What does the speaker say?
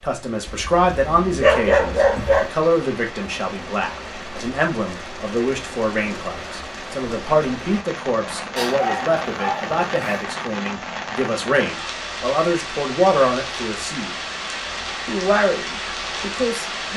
Custom has prescribed that on these occasions, the color of the victim shall be black, as an emblem of the wished-for rain clouds. Some of the party beat the corpse, or what was left of it, about the head, exclaiming, "Give us rain," while others poured water on it through a sieve. Be worried, because